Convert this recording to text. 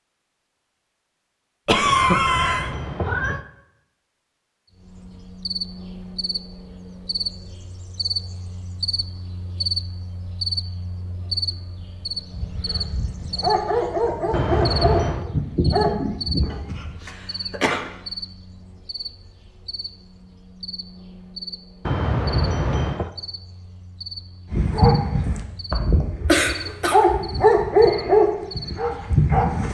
(no speech)